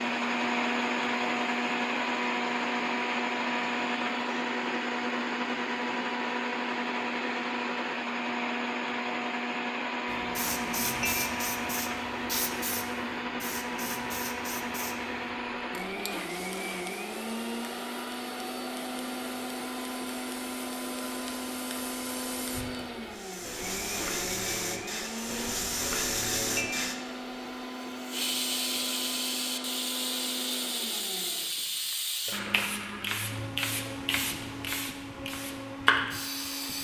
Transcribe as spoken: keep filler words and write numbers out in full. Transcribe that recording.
(no speech)